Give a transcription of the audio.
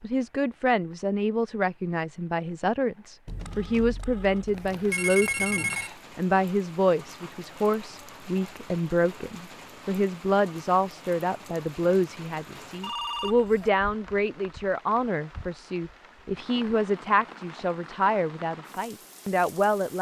but his good friend was unable to recognize him by his utterance, for he was prevented by his low tone, and by his voice, which was hoarse, weak, and broken, for his blood was all stirred up by the blows he had received. It will redound greatly to your honor, forsooth, if he who has attacked you shall retire without a fight, and out well at last.